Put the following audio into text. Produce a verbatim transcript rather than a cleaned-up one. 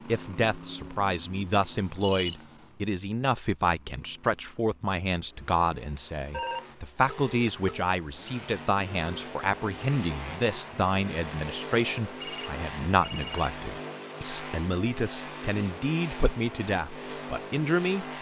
If death surprise me thus employed, it is enough if I can stretch forth my hands to God and say, "The faculties which I received at thy hands for apprehending this thine administration I have not neglected." And Meletus can indeed put me to death, but injure me